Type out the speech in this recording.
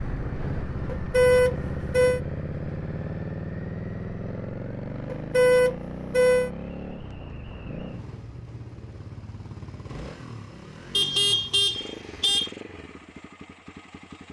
(no speech)